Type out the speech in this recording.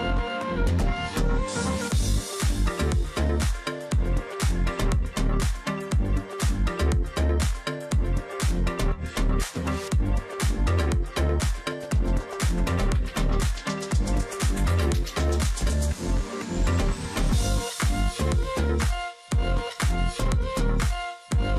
(no speech)